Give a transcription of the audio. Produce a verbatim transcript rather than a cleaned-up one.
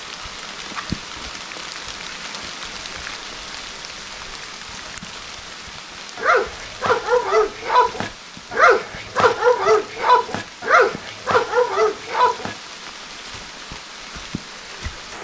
(no speech)